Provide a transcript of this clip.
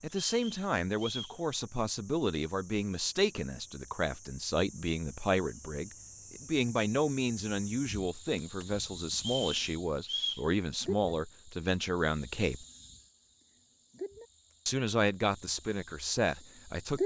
At the same time, there was of course a possibility of our being mistaken as to the craft in sight being the pirate brig, it being by no means an unusual thing for vessels as small as she was, or even smaller, to venture around the Cape. As soon as I had got the spinnaker set, I took